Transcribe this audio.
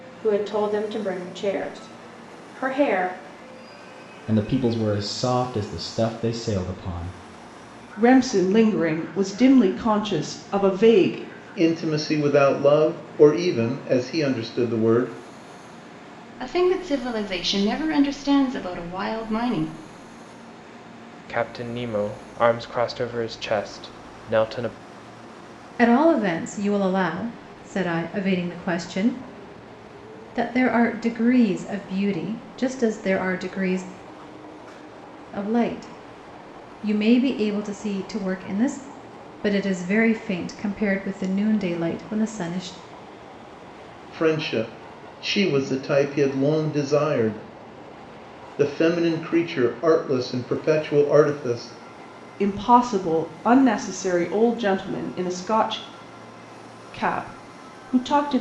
who had told them to bring the chairs. Her hair, and the people's were as soft as the stuff they sailed upon. Remsen, lingering, was dimly conscious of a vague intimacy without love, or even, as he understood the word, a thing that civilization never understands about a wild mining. Captain Nemo, arms crossed over his chest, knelt in a... At all events, you will allow, said I, evading the question, that there are degrees of beauty, just as there are degrees of light. You may be able to see to work in this, but it is very faint compared with the noonday light when the sun is... Friendship. She was the type he had long desired. The feminine creature, artless in perpetual artifice. Impossible, unnecessary old gentleman in a Scotch cap, who talked